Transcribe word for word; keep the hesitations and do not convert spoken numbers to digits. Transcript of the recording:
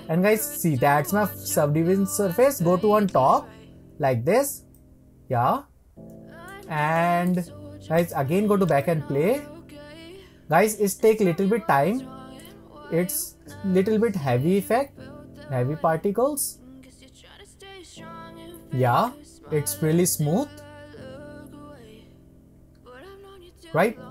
And guys, see, that's my subdivision surface. Go to on top like this. Yeah. And guys, again go to back and play. Guys, it's take little bit time. It's little bit heavy effect, heavy particles. Yeah, it's really smooth, right?